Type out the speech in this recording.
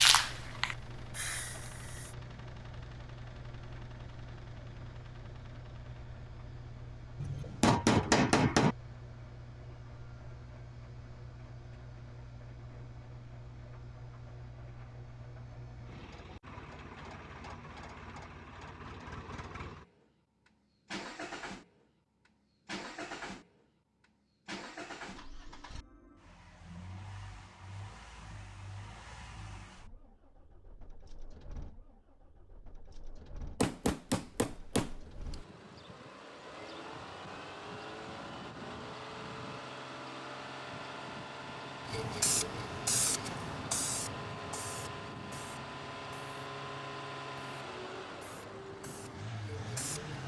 (no speech)